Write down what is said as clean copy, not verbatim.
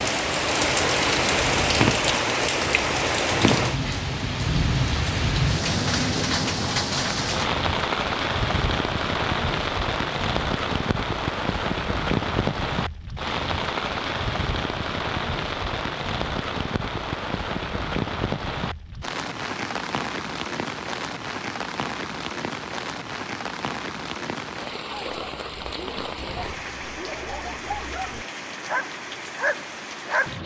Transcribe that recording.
(no speech)